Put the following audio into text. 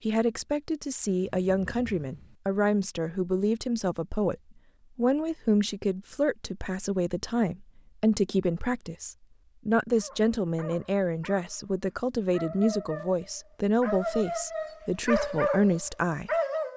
He had expected to see a young countryman, a rhymester who believed himself a poet, one with whom she could flirt to pass away the time, and to keep in practice. Not this gentleman in air and dress, with the cultivated musical voice, the noble face, the truthful, earnest eye.